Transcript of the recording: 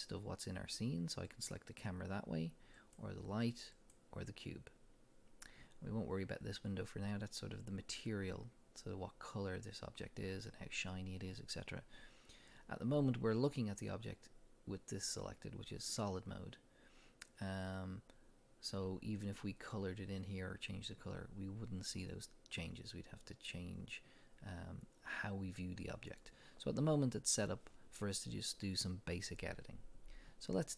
of what's in our scene, so I can select the camera that way, or the light, or the cube. We won't worry about this window for now. That's sort of the material, so what color this object is and how shiny it is, etc. At the moment we're looking at the object with this selected, which is solid mode. So even if we colored it in here or changed the color, we wouldn't see those changes. We'd have to change how we view the object. So at the moment it's set up for us to just do some basic editing. So let's